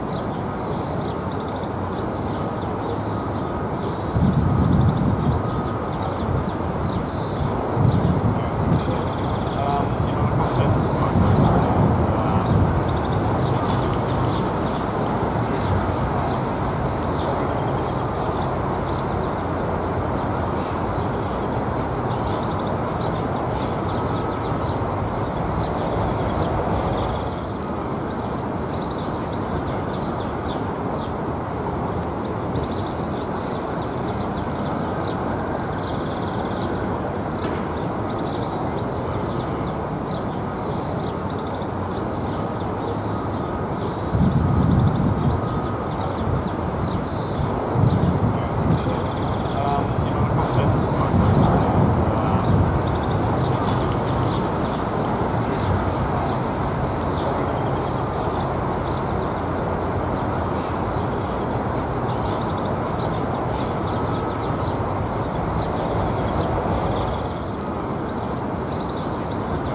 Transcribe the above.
(no speech)